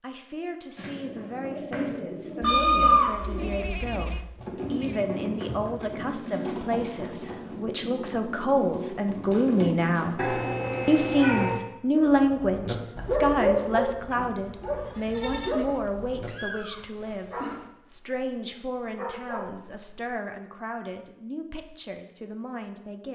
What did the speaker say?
I fear to see the very faces familiar 30 years ago, even in the old accustomed places, which look so cold and gloomy now. New scenes, new language, skies less clouded, may once more wake the wish to live. Strange foreign towns, astir and crowded, new pictures to the mind may give.